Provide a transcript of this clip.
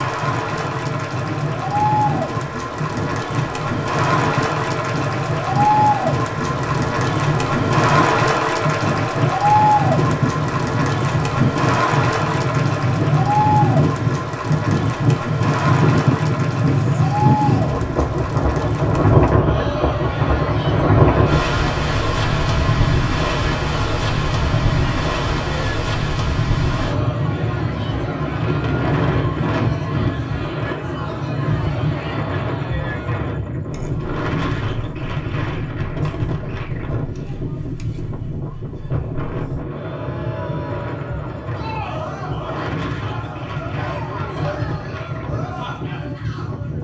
(no speech)